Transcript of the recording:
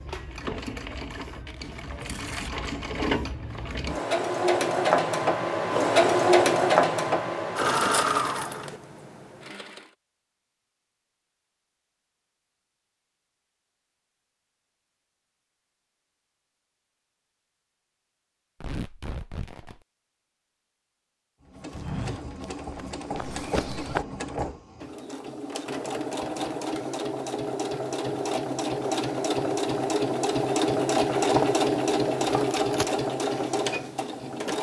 (no speech)